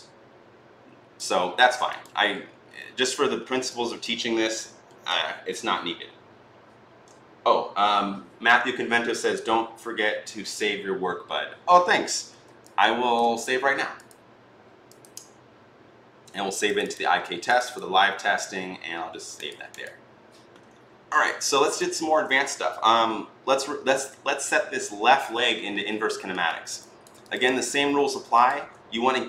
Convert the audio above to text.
So that's fine. Just for the principles of teaching this, it's not needed. Oh, Matthew Convento says, don't forget to save your work, bud. Oh, thanks. I will save right now. And we'll save it into the IK test for the live testing, and I'll just save that there. All right, so let's do some more advanced stuff. Let's set this left leg into inverse kinematics. Again, the same rules apply. You want to